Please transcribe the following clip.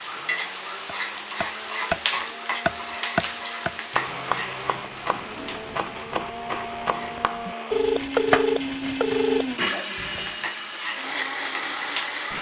(no speech)